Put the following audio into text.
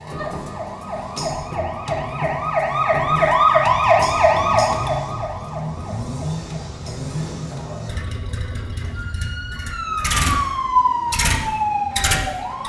(no speech)